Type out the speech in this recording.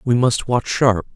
We must watch sharp.